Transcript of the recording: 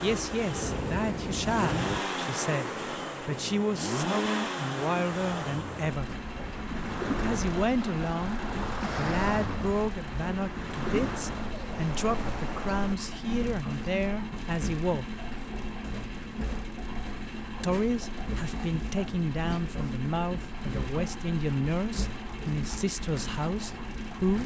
Yes, yes, that you shall, she said, but she was sullen and wilder than ever. As he went along, the lad broke a bannock to bits, and dropped the crumbs here and there as he walked. Stories have been taken down from the mouth of a West Indian nurse in his sister's house, who,